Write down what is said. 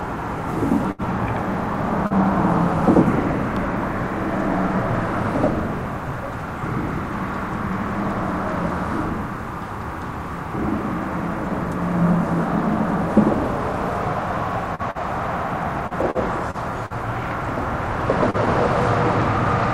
(no speech)